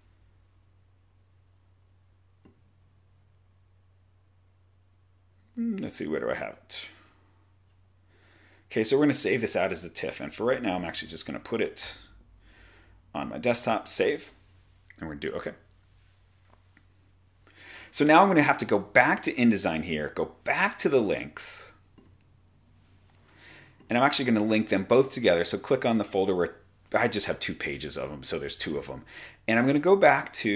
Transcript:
Let's see, where do I have it? Okay, so we're going to save this out as a TIFF, and for right now I'm actually just going to put it on my desktop, save, and we're going to do OK. So now I'm going to have to go back to InDesign here, go back to the links, and I'm actually going to link them both together. So click on the folder where I just have 2 pages of them, so there's 2 of them. And I'm going to go back to